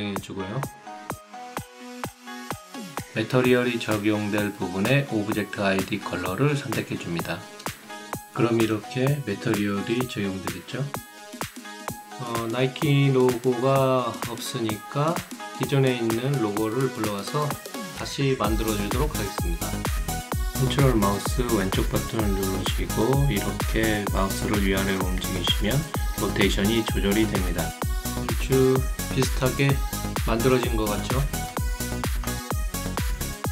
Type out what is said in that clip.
해주고요. 매터리얼이 적용될 부분에 오브젝트 ID 컬러를 선택해 줍니다. 그럼 이렇게 매터리얼이 적용되겠죠. 나이키 로고가 없으니까 기존에 있는 로고를 불러와서 다시 만들어 주도록 하겠습니다. 컨트롤 마우스 왼쪽 버튼을 누르시고 이렇게 마우스를 위아래로 움직이시면 로테이션이 조절이 됩니다. 아주 비슷하게 만들어진 것 같죠?